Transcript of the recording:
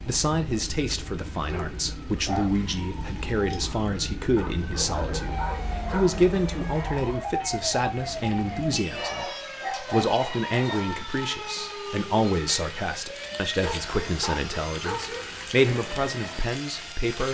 Beside his taste for the fine arts, which Luigi had carried as far as he could in his solitude, he was given to alternating fits of sadness and enthusiasm, was often angry and capricious, and always sarcastic. Stefan's quickness and intelligence made him a present of pens, paper,